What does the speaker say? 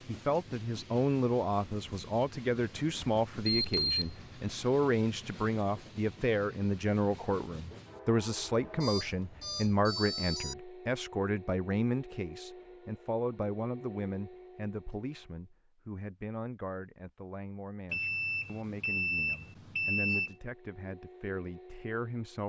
He felt that his own little office was altogether too small for the occasion, and so arranged to bring off the affair in the general courtroom. There was a slight commotion, and Margaret entered, escorted by Raymond Case, and followed by one of the women and the policeman who had been on guard at the Langmore mansion. "We'll make an evening of it." And then the detective had to fairly tear himself